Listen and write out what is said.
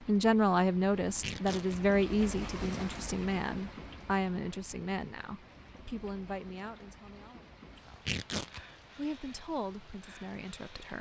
In general, I have noticed that it is very easy to be an interesting man. I am an interesting man now. People invite me out and tell me all about themselves. We have been told, Princess Mary interrupted her,